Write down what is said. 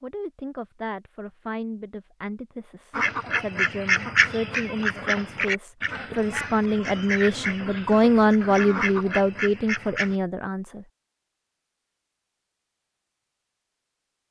"What do you think of that for a fine bit of antithesis?" said the German, searching in his friend's face for responding admiration, but going on volubly without waiting for any other answer.